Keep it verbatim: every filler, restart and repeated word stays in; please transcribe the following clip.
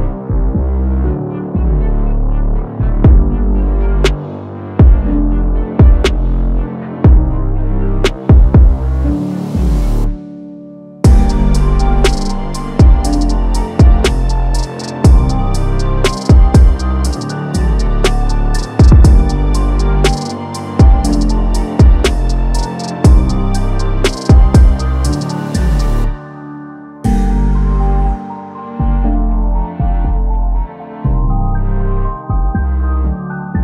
(no speech)